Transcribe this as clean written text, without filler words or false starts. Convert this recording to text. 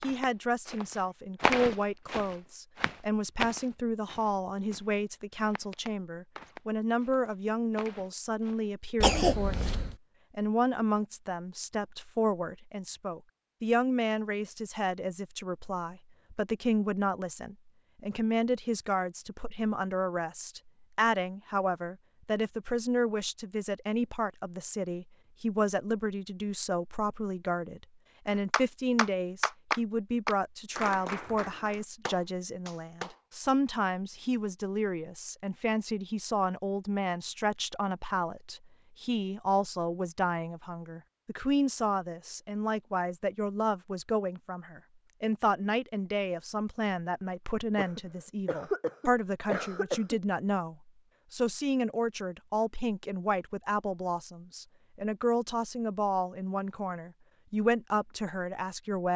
He had dressed himself in cool white clothes, and was passing through the hall on his way to the council chamber, when a number of young nobles suddenly appeared before him, and one amongst them stepped forward and spoke. The young man raised his head as if to reply, but the king would not listen, and commanded his guards to put him under arrest, adding, however, that if the prisoner wished to visit any part of the city, he was at liberty to do so properly guarded, and in 15 days he would be brought to trial before the highest judges in the land. Sometimes he was delirious, and fancied he saw an old man stretched on a pallet. He, also, was dying of hunger. The queen saw this, and likewise that your love was going from her, and thought night and day of some plan that might put an end to this evil part of the country which you did not know. So seeing an orchard all pink and white with apple blossoms, and a girl tossing a ball in one corner, you went up to her to ask your way.